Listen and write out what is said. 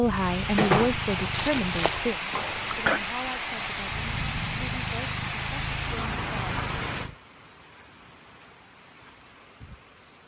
high and her voice was determinedly clear.